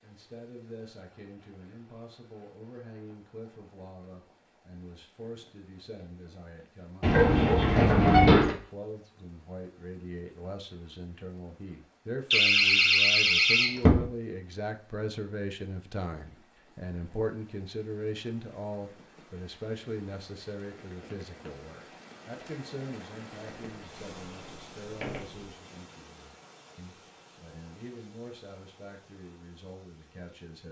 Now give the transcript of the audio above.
Instead of this, I came to an impossible overhanging cliff of lava and was forced to descend as I had come up. Clothed in white radiate less of his internal heat. Therefrom we derive a singularly exact preservation of time, an important consideration to all, but especially necessary for the physical work. Atkinson is unpacking the sediment to sterilize beekeeper, but an even more satisfactory result of the catch is